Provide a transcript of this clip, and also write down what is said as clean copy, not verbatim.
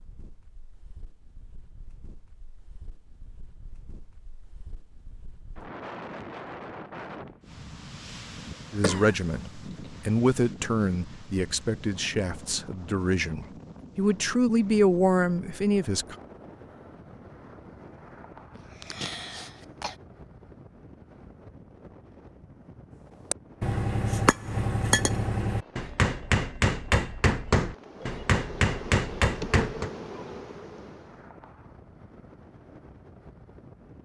His regiment, and with it turn the expected shafts of derision. He would truly be a worm if any of his...